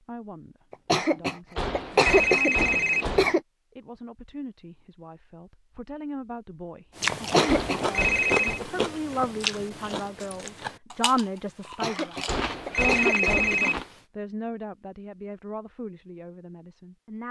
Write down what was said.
I wonder, Darling said. It was an opportunity, his wife felt, for telling him about the boy. It's perfectly lovely the way you talk about girls. John there just despises us. There's no doubt that he had behaved rather foolishly over the medicine. And now